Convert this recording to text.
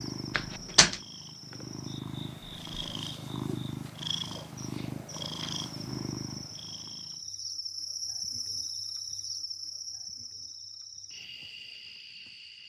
(no speech)